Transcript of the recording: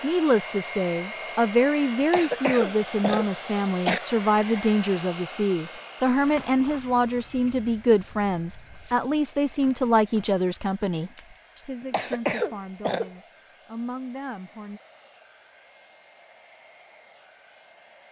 Needless to say, a very few of this enormous family survive the dangers of the sea. The hermit and his lodger seem to be good friends. At least they seem to like each other's company. His expensive farm buildings, among them